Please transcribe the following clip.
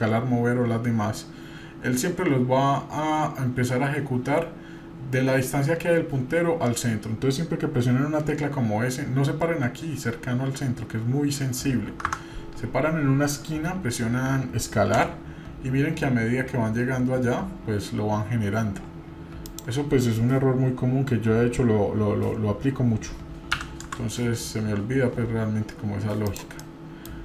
escalar, mover o las demás, él siempre los va a empezar a ejecutar de la distancia que hay del puntero al centro. Entonces siempre que presionen una tecla como S, no se paren aquí cercano al centro, que es muy sensible. Se paran en una esquina, presionan escalar y miren que a medida que van llegando allá, pues lo van generando. Eso pues es un error muy común que yo de hecho lo aplico mucho. Entonces se me olvida pues realmente como esa lógica.